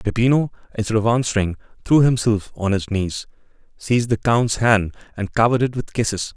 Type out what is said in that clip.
Peppino, instead of answering, threw himself on his knees, seized the Count's hand and covered it with kisses.